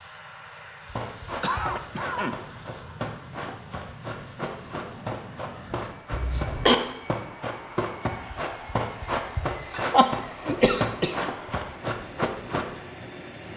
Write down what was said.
(no speech)